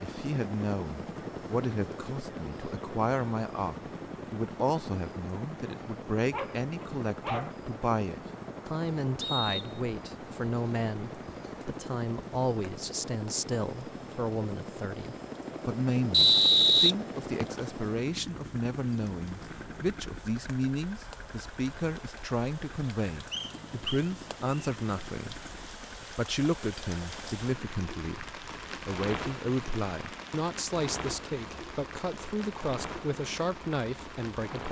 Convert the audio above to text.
If he had known what it had cost me to acquire my Ark, he would also have known that it would break any collector to buy it. Time and tide wait for no man, but time always stands still for a woman of 30. But mainly, think of the exasperation of never knowing which of these meanings the speaker is trying to convey. The prince answered nothing, but she looked at him significantly, awaiting a reply. Not slice this cake, but cut through the crust with a sharp knife and break apart.